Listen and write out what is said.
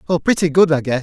Oh, pretty good, I guess.